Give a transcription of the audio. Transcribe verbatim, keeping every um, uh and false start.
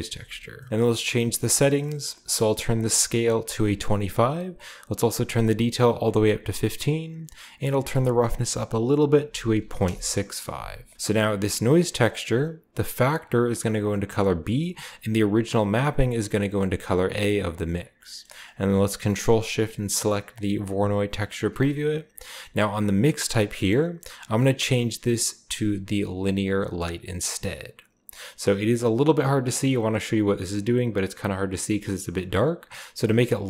texture. And let's change the settings. So I'll turn the scale to a twenty-five. Let's also turn the detail all the way up to fifteen, and I'll turn the roughness up a little bit to a zero point six five. So now this noise texture, the factor is going to go into color B, and the original mapping is going to go into color A of the mix. And then let's control shift and select the Voronoi texture, preview it. Now on the mix type here, I'm going to change this to the linear light instead. So it is a little bit hard to see. I want to show you what this is doing, but it's kind of hard to see because it's a bit dark. So to make it